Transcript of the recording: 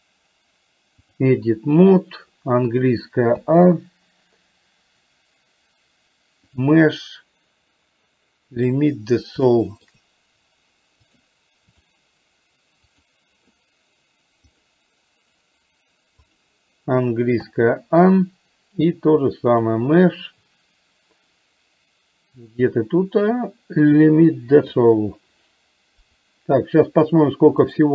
Edit Mode, английская А, Mesh, Limit the Sol. Английская А. И то же самое Mesh. Где-то тут Limit the Sol. Так, сейчас посмотрим, сколько всего